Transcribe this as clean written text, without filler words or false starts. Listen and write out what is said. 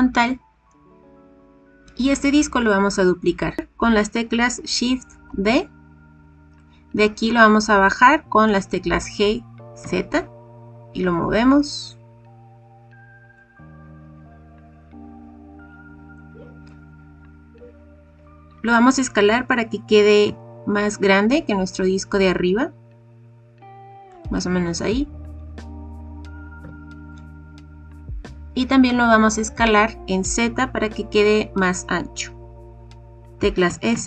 horizontal. Y este disco lo vamos a duplicar con las teclas Shift D. De aquí lo vamos a bajar con las teclas G, Z y lo movemos. Lo vamos a escalar para que quede más grande que nuestro disco de arriba. Más o menos ahí. Y también lo vamos a escalar en Z para que quede más ancho. Teclas S.